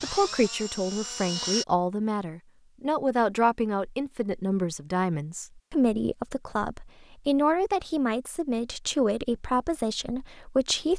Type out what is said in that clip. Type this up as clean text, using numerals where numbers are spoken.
The poor creature told her frankly all the matter, not without dropping out infinite numbers of diamonds. Committee of the club, in order that he might submit to it a proposition which he